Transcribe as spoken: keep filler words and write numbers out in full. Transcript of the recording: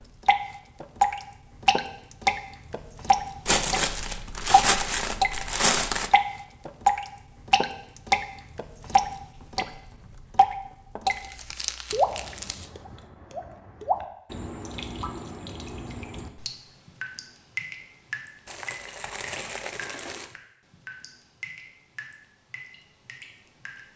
(no speech)